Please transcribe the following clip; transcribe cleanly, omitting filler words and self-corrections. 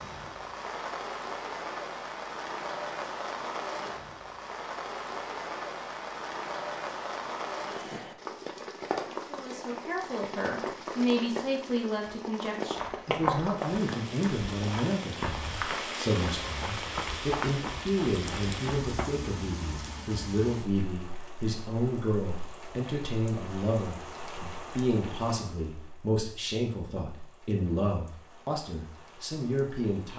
He was so careful of her, and may be safely left to conjecture. It was not only from England that America came, said Miss Bennet. It infuriated him even to think of his little Evie, his own girl, entertaining a lover, being possibly, most shameful thought, in love. Foster, some European